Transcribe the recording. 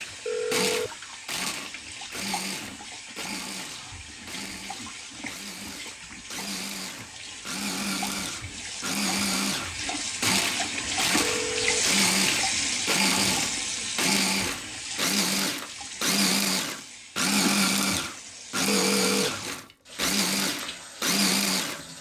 (no speech)